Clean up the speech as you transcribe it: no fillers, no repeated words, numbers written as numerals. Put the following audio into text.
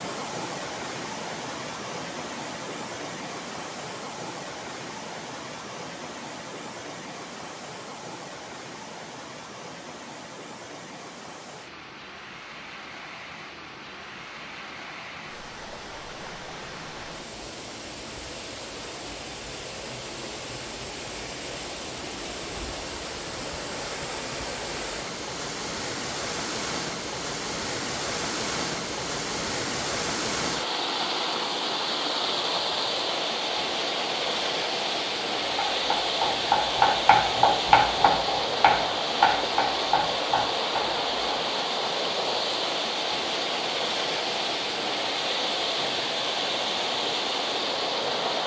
(no speech)